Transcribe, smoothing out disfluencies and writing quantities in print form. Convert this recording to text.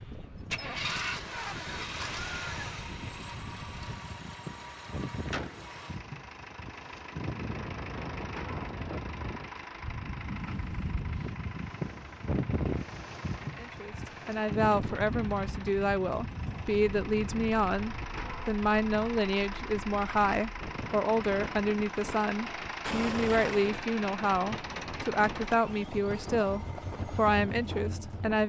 And I vow forevermore to do thy will. Be that leads me on, then mine no lineage is more high, or older underneath the sun. Use me rightly, few know how, to act without me fewer still, for I am interest, and I